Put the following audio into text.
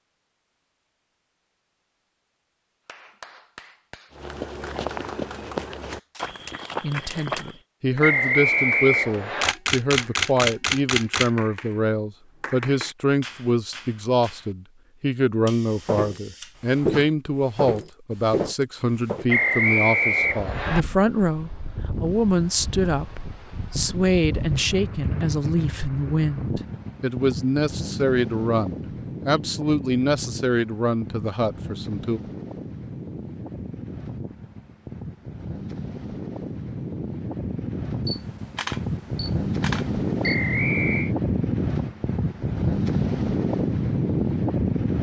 Intently. He heard the distant whistle. He heard the quiet, even tremor of the rails. But his strength was exhausted. He could run no farther, and came to a halt about 600 feet from the awful spot. In the front row, a woman stood up, swayed and shaken as a leaf in the wind. It was necessary to run, absolutely necessary to run to the hut for some tools.